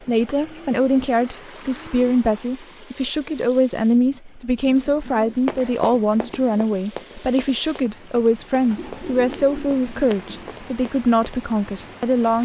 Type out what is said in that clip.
Later, when Odin carried the spear in battle, if he shook it over his enemies, they became so frightened that they all wanted to run away. But if he shook it over his friends, they were so filled with courage that they could not be conquered. By the long